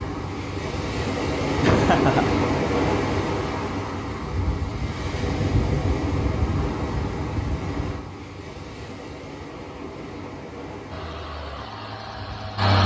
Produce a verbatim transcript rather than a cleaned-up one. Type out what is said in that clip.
(no speech)